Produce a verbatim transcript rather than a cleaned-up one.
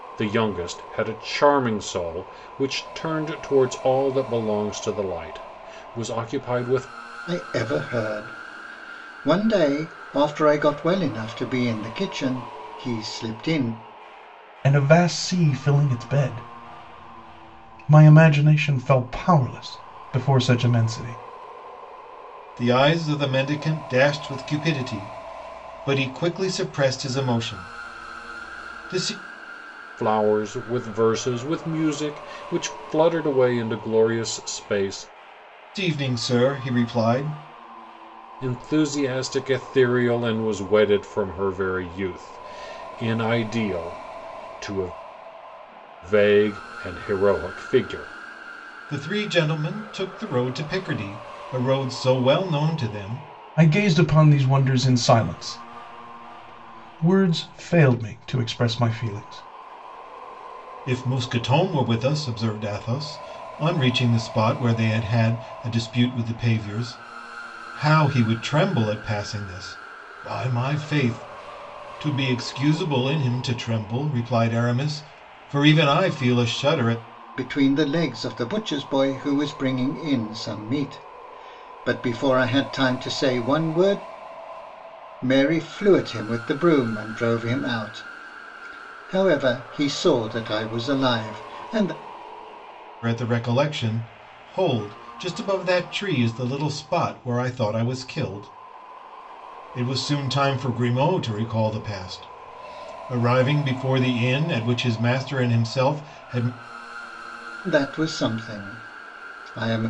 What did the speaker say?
The youngest had a charming soul, which, turned towards all that belongs to the light, was occupied with I ever heard. One day, after I got well enough to be in the kitchen, he slipped in. And a vast sea filling its bed. My imagination felt powerless before such immensity. The eyes of the mendicant dashed with cupidity, but he quickly suppressed his emotion. The sea flowers, with verses, with music, which fluttered away into glorious space. "Good evening, sir," he replied. Enthusiastic, ethereal, and was wedded from her very youth, in ideal, to a vague and heroic figure. The three gentlemen took the road to Picardy, a road so well known to them. I gazed upon these wonders in silence. Words failed me to express my feelings. "If Mousqueton were with us," observed Athos, on reaching the spot where they had had a dispute with the paviers, "how he would tremble at passing this! By my faith, 'twould be excusable in him to tremble," replied Aramis, "for even I feel a shudder at—" between the legs of the butcher's boy who was bringing in some meat. But before I had time to say one word, Mary flew at him with the broom and drove him out. However, he saw that I was alive, and at the recollection, hold, just above that tree is the little spot where I thought I was killed. It was soon time for Grimaud to recall the past. Arriving before the inn at which his master and himself had... That was something. I am